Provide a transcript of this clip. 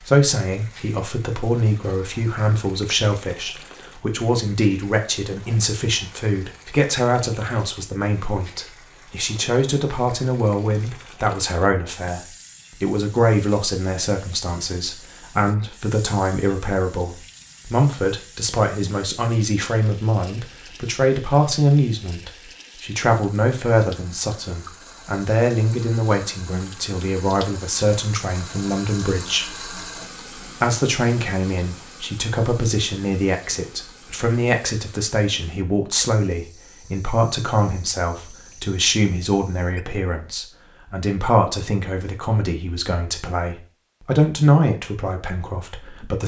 So saying, he offered the poor negro a few handfuls of shellfish, which was indeed wretched and insufficient food. To get her out of the house was the main point. If she chose to depart in a whirlwind, that was her own affair. It was a grave loss in their circumstances, and, for the time, irreparable. Mumford, despite his most uneasy frame of mind, betrayed a passing amusement. She travelled no further than Sutton, and there lingered in the waiting room till the arrival of a certain train from London Bridge. As the train came in, she took up a position near the exit. From the exit of the station he walked slowly, in part to calm himself, to assume his ordinary appearance, and in part to think over the comedy he was going to play. "I don't deny it," replied Pencroft, "but the